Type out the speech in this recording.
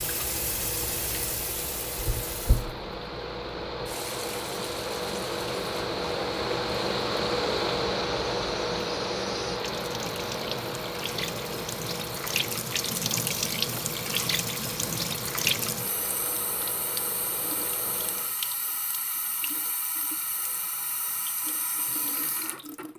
(no speech)